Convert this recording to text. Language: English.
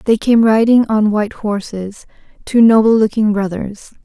They came riding on white horses, 2 noble-looking brothers.